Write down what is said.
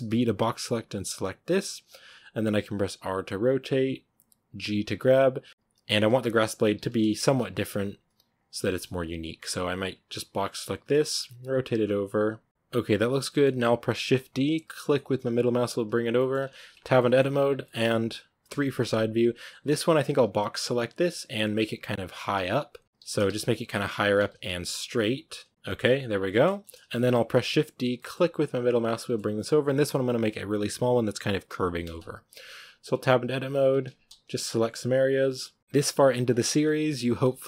B to box select and select this, and then I can press R to rotate, G to grab, and I want the grass blade to be somewhat different so that it's more unique. So I might just box select this, rotate it over. Okay, that looks good. Now I'll press Shift D, click with my middle mouse, will bring it over, tab on edit mode, and 3 for side view. This one I think I'll box select this and make it kind of high up. So just make it kind of higher up and straight. Okay, there we go. And then I'll press Shift D, click with my middle mouse wheel, bring this over, and this one I'm going to make a really small one that's kind of curving over. So I'll tab into edit mode, just select some areas. This far into the series, you hopefully